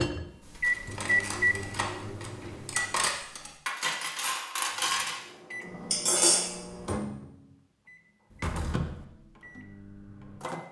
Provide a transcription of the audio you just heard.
(no speech)